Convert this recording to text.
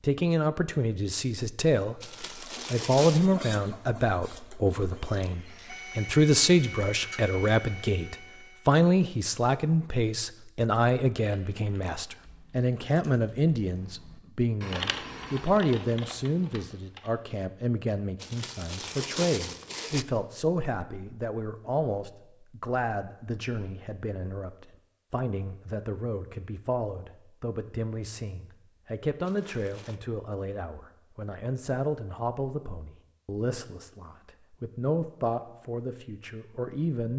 Taking an opportunity to seize his tail, I followed him about over the plain, and through the sagebrush at a rapid gait. Finally he slackened pace, and I again became master. An encampment of Indians being near, a party of them soon visited our camp and began making signs for trade. We felt so happy that we were almost glad the journey had been interrupted, finding that the road could be followed, though but dimly seen. I kept on the trail until a late hour, when I unsaddled and hobbled the pony. A listless lot, with no thought for the future or even